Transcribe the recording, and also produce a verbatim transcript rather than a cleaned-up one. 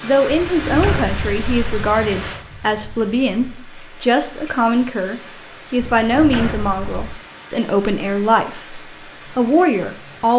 Though in his own country he is regarded as plebeian, just a common cur, he is by no means a mongrel, an open-air life, a warrior, all